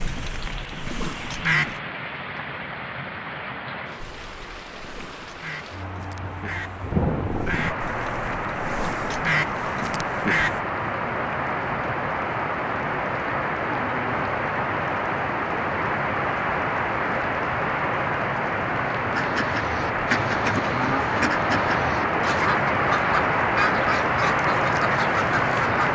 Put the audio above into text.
(no speech)